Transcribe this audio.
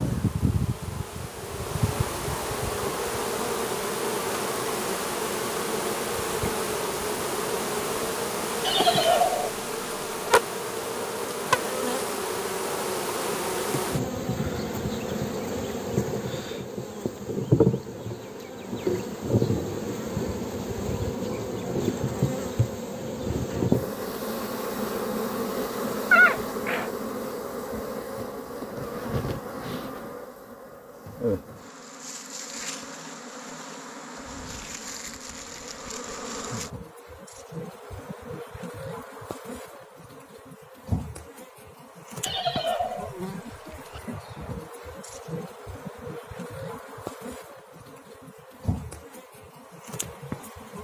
(no speech)